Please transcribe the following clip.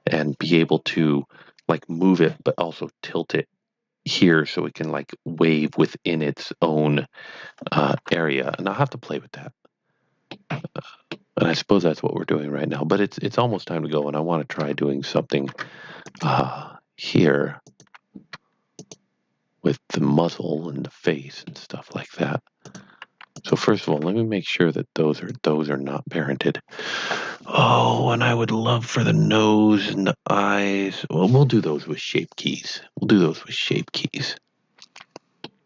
and be able to like move it, but also tilt it here so it can like wave within its own area. And I'll have to play with that. And I suppose that's what we're doing right now, but it's almost time to go, and I want to try doing something here with the muzzle and the face and stuff like that. So first of all, let me make sure that those are not parented. Oh, and I would love for the nose and the eyes. Well, we'll do those with shape keys.